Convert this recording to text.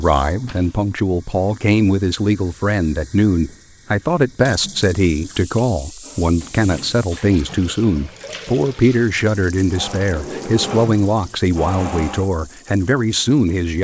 arrived and punctual Paul came with his legal friend at noon. "I thought it best," said he, "to call. One cannot settle things too soon." Poor Peter shuddered in despair, his flowing locks he wildly tore, and very soon his